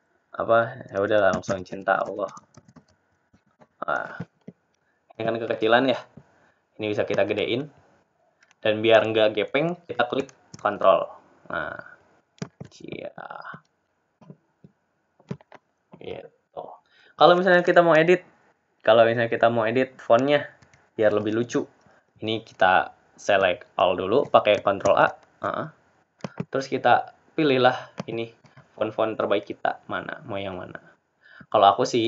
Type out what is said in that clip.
apa ya udah langsung cinta Allah. Nah, ini kan kekecilan ya, ini bisa kita gedein, dan biar nggak gepeng kita klik kontrol. Nah, gitu. Kalau misalnya kita mau edit fontnya biar lebih lucu, ini kita select all dulu pakai Ctrl A. Terus kita pilihlah ini font-font terbaik kita, mau yang mana. Kalau aku sih